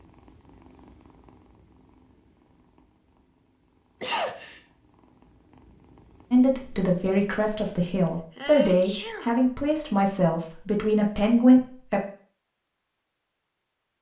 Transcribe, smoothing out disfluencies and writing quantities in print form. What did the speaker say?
Ascended to the very crest of the hill. The day, having placed myself between a penguin